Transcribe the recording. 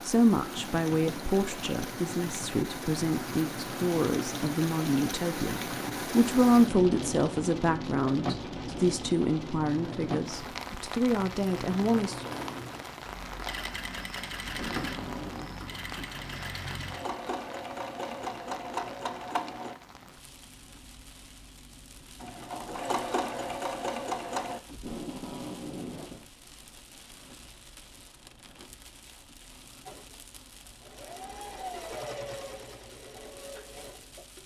So much by way of portraiture is necessary to present the explorers of the modern utopia, which will unfold itself as a background to these two inquiring figures. 3 are dead and 1 is...